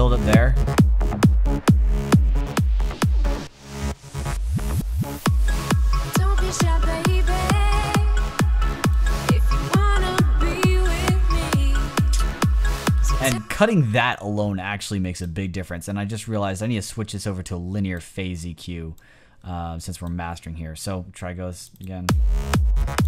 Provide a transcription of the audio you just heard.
build it there. And cutting that alone actually makes a big difference. And I just realized I need to switch this over to a linear phase EQ since we're mastering here. So try goes again.